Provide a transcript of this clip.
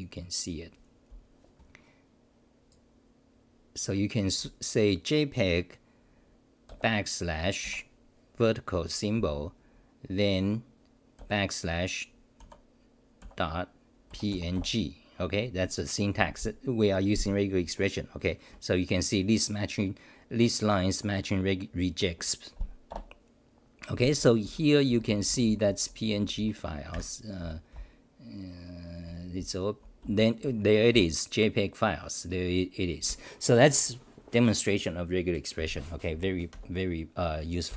you can see it. So you can say JPEG / vertical symbol, then /.png. Okay, that's the syntax. We are using regular expression. Okay, so you can see list lines matching rejects. Okay, so here you can see that's PNG files. It's all. Then there it is, JPEG files. There it is. So that's demonstration of regular expression. Okay, very useful.